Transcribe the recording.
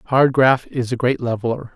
Hardgraph is a great leveler.